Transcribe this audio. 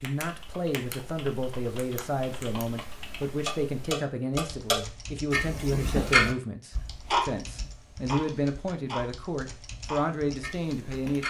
Do not play with the Thunderbolt they have laid aside for a moment, but which they can take up again instantly, if you attempt to intercept their movements. Since, as you had been appointed by the court, for Andre disdained to pay any attention